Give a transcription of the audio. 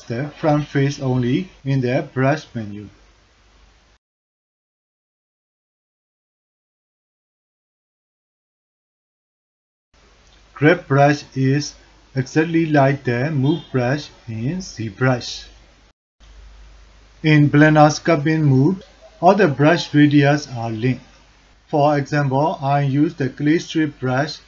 the front face only in the brush menu. Grab brush is exactly like the move brush in ZBrush. In Blender Sculpting Move, all the brush radius are linked. For example, I use the clay strip brush